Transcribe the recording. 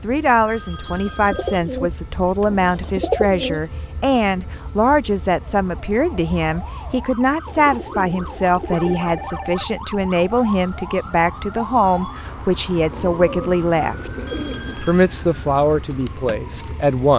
$3.25 was the total amount of his treasure, and, large as that sum appeared to him, he could not satisfy himself that he had sufficient to enable him to get back to the home which he had so wickedly left. Permits the flower to be placed at once